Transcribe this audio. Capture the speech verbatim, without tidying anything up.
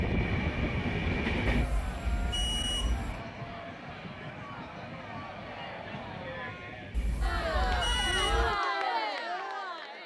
(no speech)